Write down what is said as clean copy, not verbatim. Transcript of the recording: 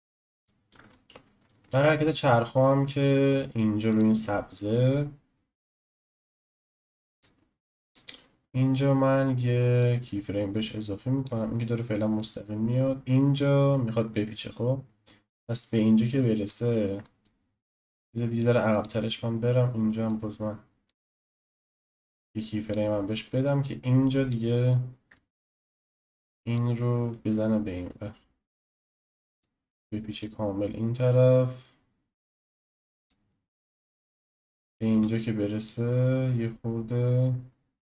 من حرکت چرخ هم که اینجا روی این سبزه، اینجا من یه کی فریم بهش اضافه میکنم، این که داره فعلا مستقیم میاد، اینجا میخواد بپیچه. خب پس به اینجا که برسه یه ذره عقب ترش من برم، اینجا هم باز من یه کی فریم هم بهش بدم که اینجا دیگه این رو بزنه به این بر بپیچه کامل این طرف. به اینجا که برسه یه خورده